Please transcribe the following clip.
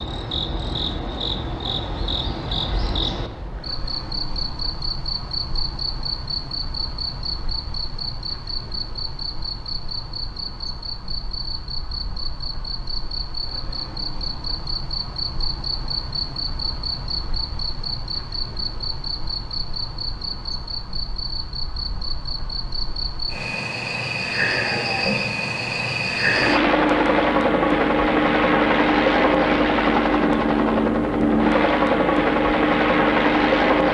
(no speech)